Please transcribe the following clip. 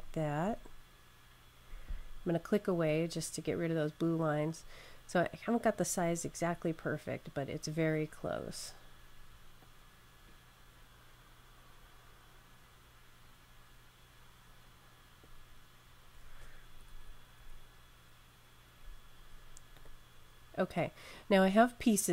that. I'm going to click away just to get rid of those blue lines. So I haven't got the size exactly perfect, but it's very close. Okay, now I have pieces